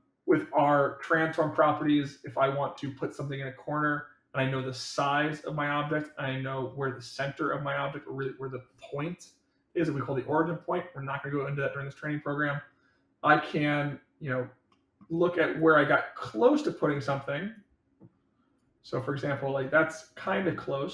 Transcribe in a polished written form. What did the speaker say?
With our transform properties, if I want to put something in a corner and I know the size of my object, and I know where the center of my object, or really where the point is that we call the origin point, we're not going to go into that during this training program. I can, look at where I got close to putting something. So for example, like that's kind of close.